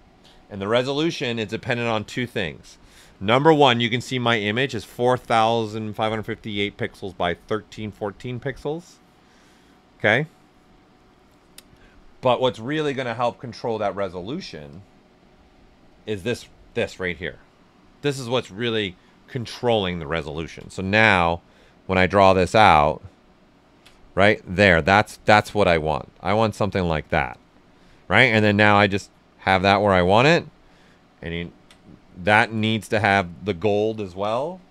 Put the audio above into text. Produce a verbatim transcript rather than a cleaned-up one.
And the resolution is dependent on two things. Number one, you can see my image is four thousand five hundred fifty-eight pixels by thirteen fourteen pixels. Okay? But what's really going to help control that resolution is this, this right here. This is what's really controlling the resolution. So now, when I draw this out, right there, that's that's what I want. I want something like that, right? And then now I just have that where I want it, and you, that needs to have the gold as well.